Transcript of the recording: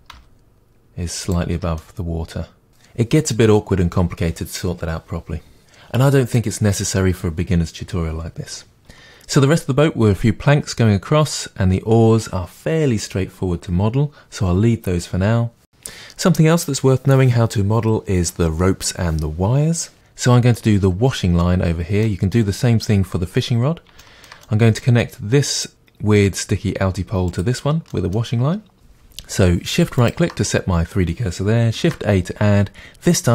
is slightly above the water. It gets a bit awkward and complicated to sort that out properly, and I don't think it's necessary for a beginner's tutorial like this. So the rest of the boat were a few planks going across, and the oars are fairly straightforward to model, so I'll leave those for now. Something else that's worth knowing how to model is the ropes and the wires. So I'm going to do the washing line over here. You can do the same thing for the fishing rod. I'm going to connect this weird sticky outie pole to this one with a washing line. So shift right click to set my 3D cursor there, shift A to add. This time